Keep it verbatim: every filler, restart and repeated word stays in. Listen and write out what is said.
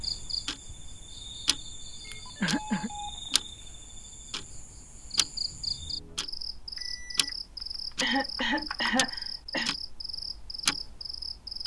(no speech)